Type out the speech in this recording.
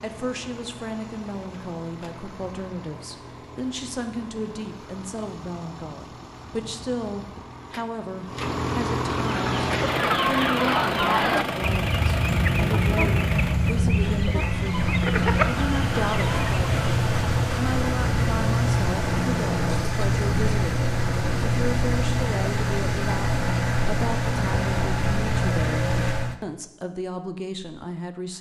At first she was frantic and melancholy by quick alternatives. Then she sunk into a deep and settled melancholy, which still, however, has at times been and the day easily limited freedom. I do not doubt it, and I will not deny myself the pleasure of visiting it. If you are finished today, to be about the time when we can meet you there, sense of the obligation I had received.